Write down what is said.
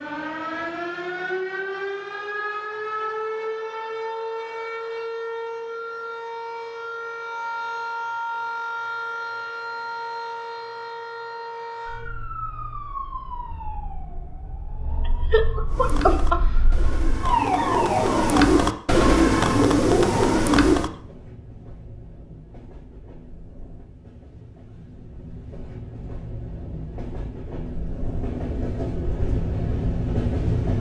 What the fuck?